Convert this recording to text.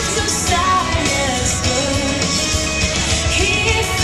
(no speech)